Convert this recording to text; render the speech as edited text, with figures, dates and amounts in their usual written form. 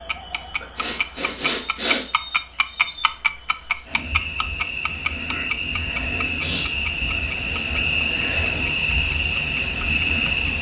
(no speech)